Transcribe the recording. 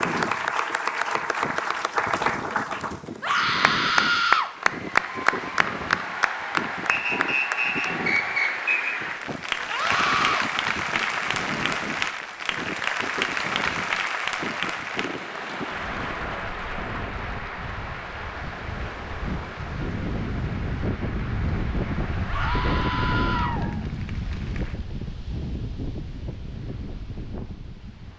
(no speech)